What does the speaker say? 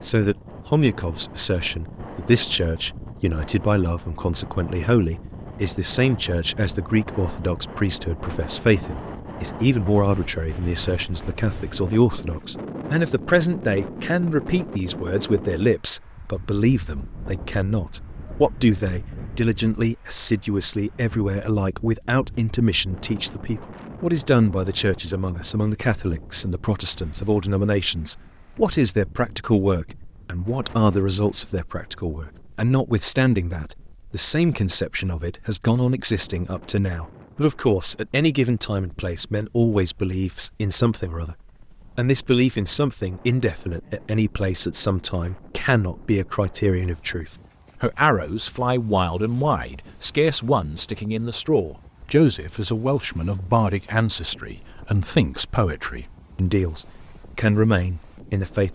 so that Homyakov's assertion that this church, united by love and consequently holy, is the same church as the Greek Orthodox priesthood profess faith in, is even more arbitrary than the assertions of the Catholics or the Orthodox. Men of the present day can repeat these words with their lips, but believe them they cannot. What do they, diligently, assiduously, everywhere alike, without intermission, teach the people? What is done by the churches among us, among the Catholics and the Protestants of all denominations? What is their practical work, and what are the results of their practical work? And notwithstanding that, the same conception of it has gone on existing up to now. But of course, at any given time and place, men always believe in something or other. And this belief in something indefinite at any place at some time cannot be a criterion of truth. Her arrows fly wild and wide, scarce one sticking in the straw. Joseph is a Welshman of bardic ancestry and thinks poetry. And deals can remain in the faith